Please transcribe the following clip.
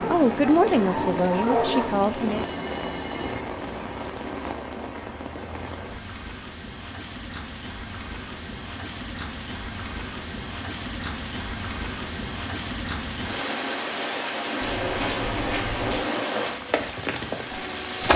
Oh, good morning, Uncle William. She called me.